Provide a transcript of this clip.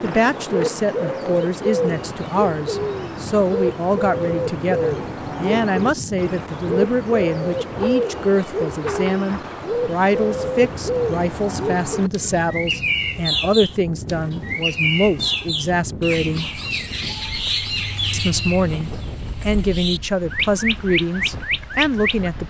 The bachelor's set of quarters is next to ours, so we all got ready together, and I must say that the deliberate way in which each girth was examined, bridles fixed, rifles fastened to saddles, and other things done was most exasperating. Christmas morning, and giving each other pleasant greetings, and looking at the